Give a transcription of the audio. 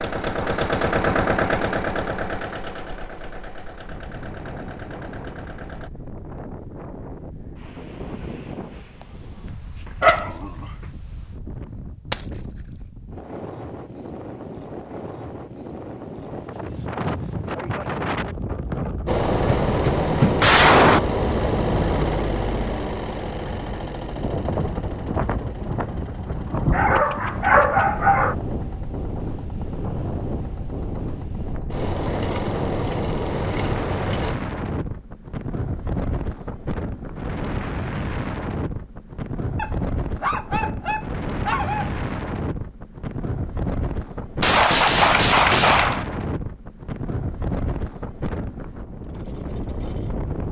(no speech)